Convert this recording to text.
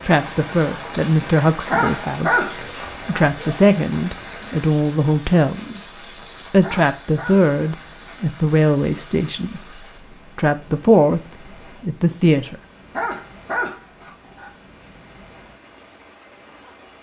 Trap the first at Mr. Huxtable's house. Trap the second at all the hotels. Trap the third at the railway station. Trap the fourth at the theatre.